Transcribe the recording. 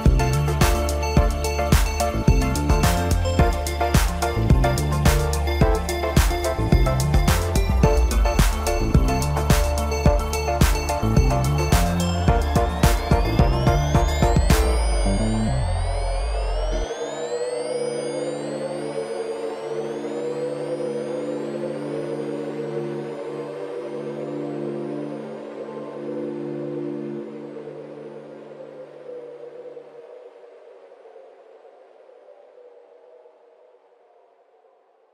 (no speech)